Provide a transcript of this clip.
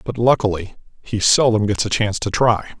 but luckily, he seldom gets a chance to try.